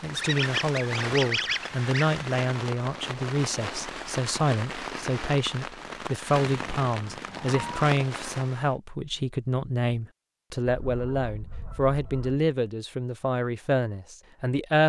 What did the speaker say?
stood in a hollow in the wall, and the knight lay under the arch of the recess, so silent, so patient, with folded palms, as if praying for some help which he could not name. To let well alone, for I had been delivered as from the fiery furnace, and the earth